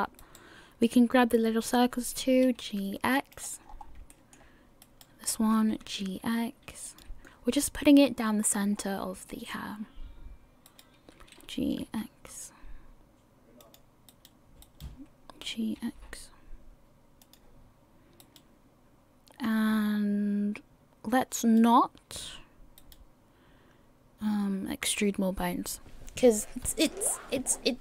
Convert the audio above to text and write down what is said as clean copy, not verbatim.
We can grab the little circles too, GX. This one, GX. We're just putting it down the center of the hair. GX. GX. And let's not extrude more bones, because it's